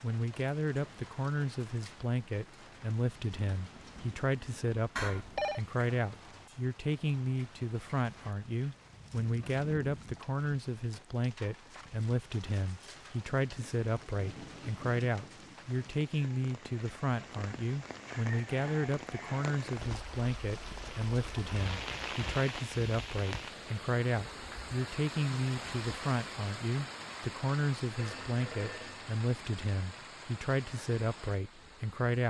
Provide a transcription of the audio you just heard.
When we gathered up the corners of his blanket and lifted him, he tried to sit upright and cried out, "You're taking me to the front, aren't you?" When we gathered up the corners of his blanket and lifted him, he tried to sit upright and cried out, "You're taking me to the front, aren't you?" When we gathered up the corners of his blanket and lifted him, he tried to sit upright and cried out, "You're taking me to the front, aren't you?" The corners of his blanket and lifted him, he tried to sit upright and cried out,